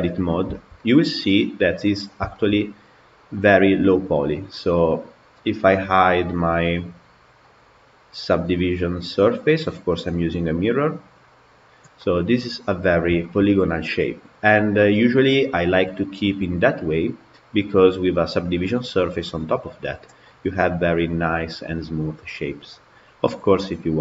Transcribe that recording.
edit mode, you will see that is actually very low poly. So if I hide my subdivision surface, of course I'm using a mirror, so this is a very polygonal shape, and usually I like to keep in that way, because with a subdivision surface on top of that you have very nice and smooth shapes. Of course, if you